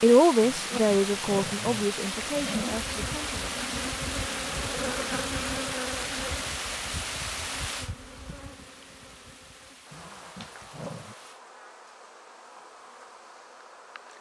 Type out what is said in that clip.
In all this, there is of course an obvious implication as to the content.